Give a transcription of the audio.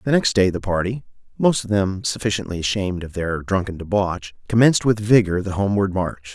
The next day the party, most of them sufficiently ashamed of their drunken debauch, commenced with vigor the homeward march.